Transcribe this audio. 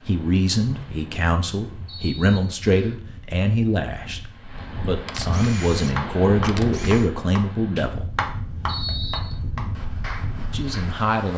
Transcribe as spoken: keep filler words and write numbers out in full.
He reasoned, he counseled, he remonstrated, and he lashed. But Simon was an incorrigible, irreclaimable devil. She's entitled